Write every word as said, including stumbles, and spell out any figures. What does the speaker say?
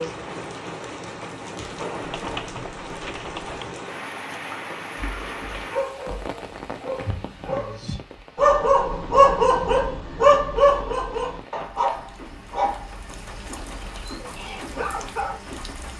(no speech)